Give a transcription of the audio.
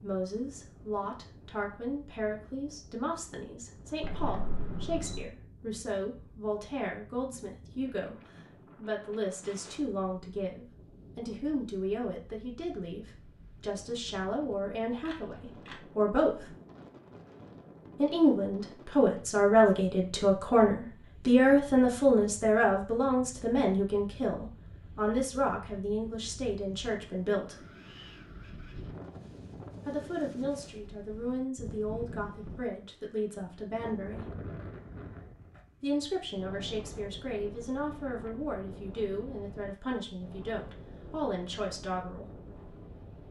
Moses, Lot, Tarquin, Pericles, Demosthenes, St. Paul, Shakespeare, Rousseau, Voltaire, Goldsmith, Hugo, but the list is too long to give. And to whom do we owe it that he did leave? Justice Shallow or Anne Hathaway? Or both? In England, poets are relegated to a corner. The earth and the fullness thereof belongs to the men who can kill. On this rock have the English state and church been built. At the foot of Mill Street are the ruins of the old Gothic bridge that leads off to Banbury. The inscription over Shakespeare's grave is an offer of reward if you do, and a threat of punishment if you don't, all in choice doggerel.